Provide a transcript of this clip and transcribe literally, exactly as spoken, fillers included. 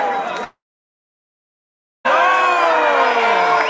(no speech)